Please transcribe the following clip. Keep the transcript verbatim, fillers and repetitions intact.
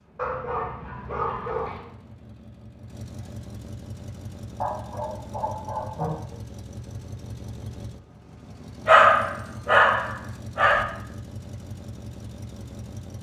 (no speech)